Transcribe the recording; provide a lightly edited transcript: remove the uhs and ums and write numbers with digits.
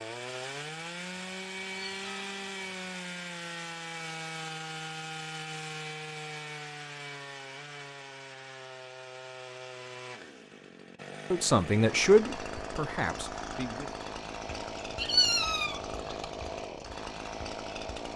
Something that should, perhaps, be...